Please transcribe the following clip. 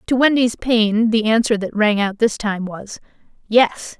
To Wendy's pain, the answer that rang out this time was, "Yes,